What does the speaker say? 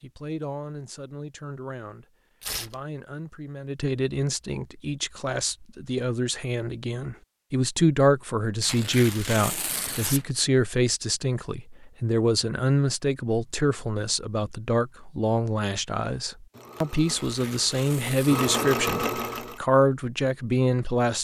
He played on and suddenly turned around, and by an unpremeditated instinct, each clasped the other's hand again. It was too dark for her to see Jude without, but he could see her face distinctly, and there was an unmistakable tearfulness about the dark, long-lashed eyes. The piece was of the same heavy description, carved with Jacobean plaster.